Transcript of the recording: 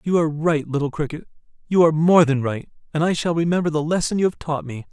You are right, little cricket. You are more than right, and I shall remember the lesson you have taught me.